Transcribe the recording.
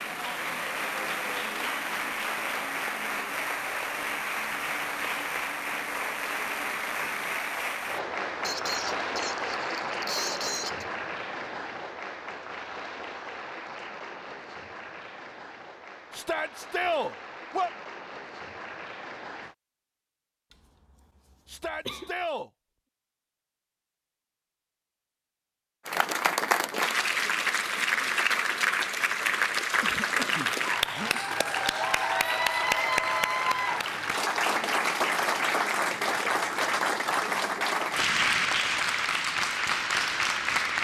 Stand still! What? Stand still!